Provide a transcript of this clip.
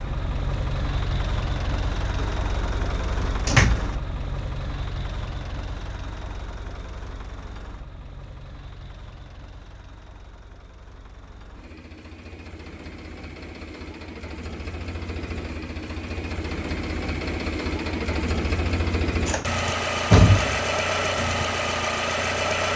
(no speech)